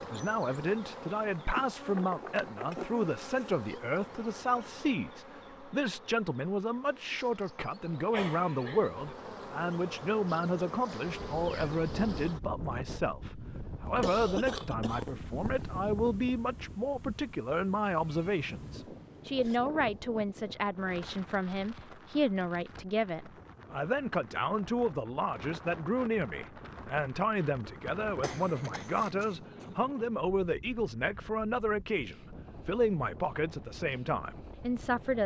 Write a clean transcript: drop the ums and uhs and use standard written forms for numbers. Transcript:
It was now evident that I had passed from Mount Etna through the centre of the earth to the South Seas. This, gentlemen, was a much shorter cut than going round the world, and which no man has accomplished or ever attempted but myself. However, the next time I perform it, I will be much more particular in my observations." She had no right to win such admiration from him. He had no right to give it. I then cut down 2 of the largest that grew near me, and tying them together with one of my garters, hung them over the eagle's neck for another occasion, filling my pockets at the same time. And suffered